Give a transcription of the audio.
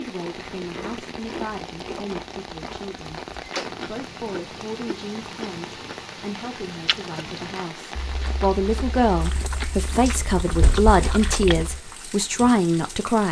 midway between the house and the garden only people and children, both boys holding Jean's hand and helping her to run to the house, while the little girl, her face covered with blood and tears, was trying not to cry.